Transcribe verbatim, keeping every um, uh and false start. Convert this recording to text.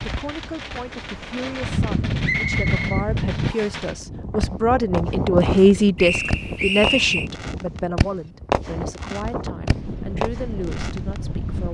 The conical point of the furious sun, which like a barb had pierced us, was broadening into a hazy disk, inefficient but benevolent. There was a quiet time, and drew them loose to not speak for a